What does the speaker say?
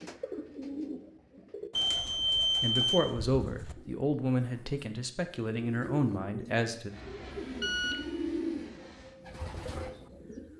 And before it was over, the old woman had taken to speculating in her own mind as to